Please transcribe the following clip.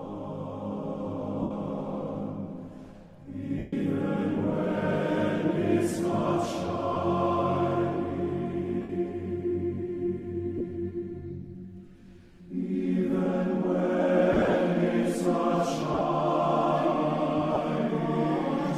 (no speech)